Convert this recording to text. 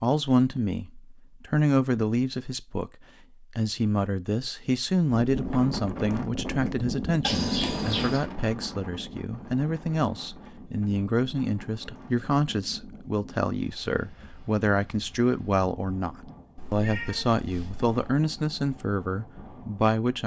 All's one to me." Turning over the leaves of his book as he muttered this, he soon lighted upon something which attracted his attention, and forgot Peg Sliderskew and everything else in the engrossing interest. "Your conscience will tell you, sir, whether I construe it well or not. I have besought you, with all the earnestness and fervour by which